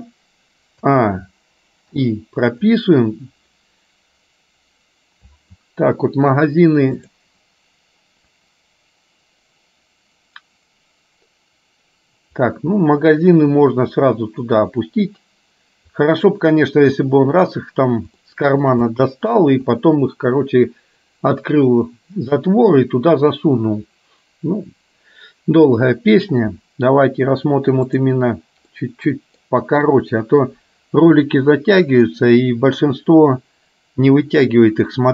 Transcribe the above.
И прописываем. Так вот, магазины магазины можно сразу туда опустить. Хорошо бы, конечно, если бы он раз их там с кармана достал и потом их, короче, открыл затвор и туда засунул. Ну, долгая песня. Давайте рассмотрим вот именно чуть-чуть покороче, а то ролики затягиваются и большинство не вытягивает их.